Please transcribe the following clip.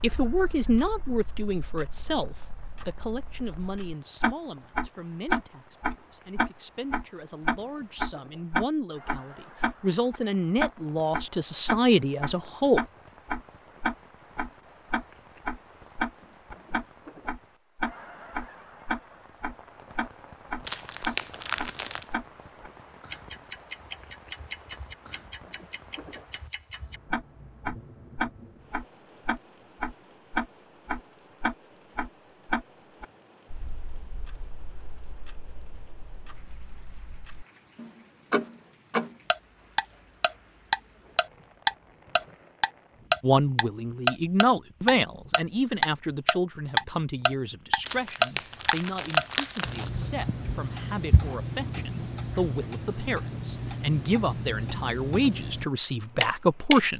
If the work is not worth doing for itself, the collection of money in small amounts from many taxpayers and its expenditure as a large sum in one locality results in a net loss to society as a whole. One willingly acknowledges fails, and even after the children have come to years of discretion, they not infrequently accept, from habit or affection, the will of the parents, and give up their entire wages to receive back a portion